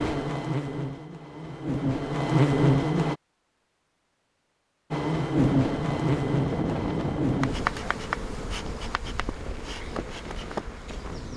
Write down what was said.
(no speech)